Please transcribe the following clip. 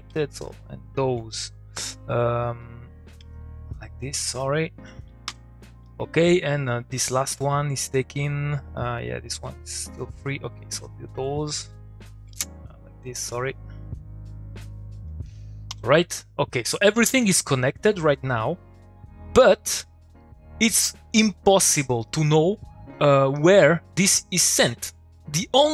stencil and those like this, sorry. Okay, and this last one is taking yeah, this one is still free. Okay, so do those like this, sorry. Right, okay, so everything is connected right now, but it's impossible to know where this is sent. The only